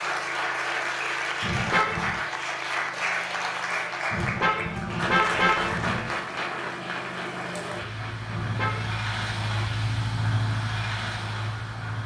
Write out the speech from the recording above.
(no speech)